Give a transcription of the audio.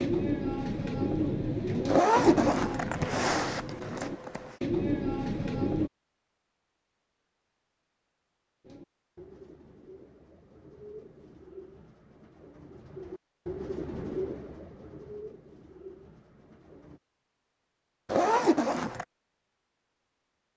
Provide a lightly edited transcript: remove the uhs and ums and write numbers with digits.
(no speech)